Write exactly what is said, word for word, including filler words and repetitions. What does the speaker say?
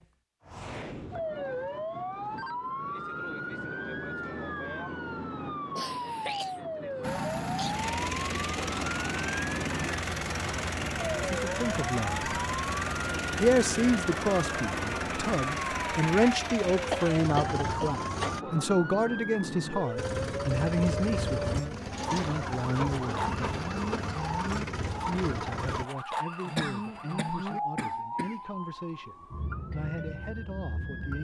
Think of life. Pierre seized the crossbeam, tugged, and wrenched the oak frame out with a crack, and so guarded against his heart, and having his niece with him, he went lying away. Years I had to watch every word that any person uttered in any conversation, and I had to head it off what the